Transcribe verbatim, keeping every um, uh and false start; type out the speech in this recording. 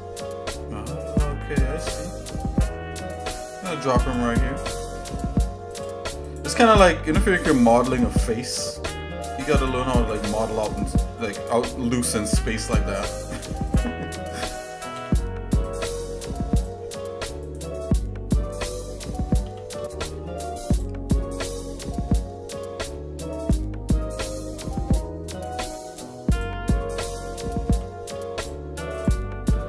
Uh, okay, I see. I'll drop him right here. It's kind of like, you know, if you're modeling a face, you gotta learn how to like model out and like out loose in space like that.